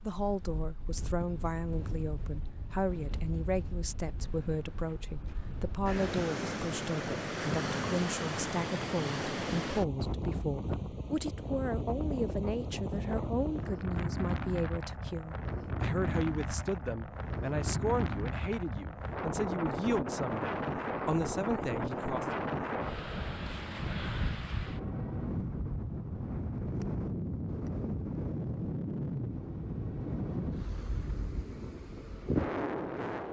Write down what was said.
The hall door was thrown violently open. Hurried and irregular steps were heard approaching. The parlor door was pushed open, and Dr. Grimshaw staggered forward, and paused before her. "Would it were only of a nature that her own good news might be able to cure!" "I heard how you withstood them, and I scorned you and hated you, and said you would yield some day." On the 7th day he crossed